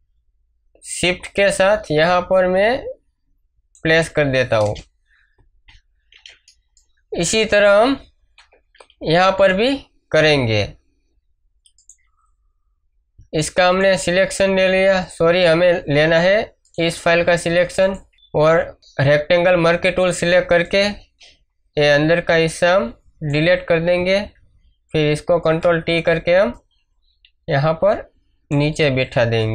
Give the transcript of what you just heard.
Shift के साथ यहाँ पर मैं प्लेस कर देता हूँ। इसी तरह हम यहाँ पर भी करेंगे। इसका हमने सिलेक्शन ले लिया, सॉरी हमें लेना है इस फाइल का सिलेक्शन, और रेक्टेंगल मर्की टूल सिलेक्ट करके ये अंदर का हिस्सा हम डिलीट कर देंगे। फिर इसको कंट्रोल T करके हम यहाँ पर नीचे बिठा देंगे।